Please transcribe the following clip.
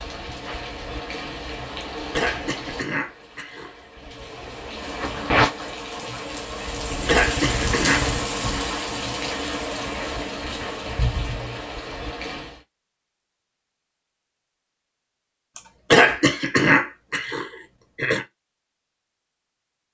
(no speech)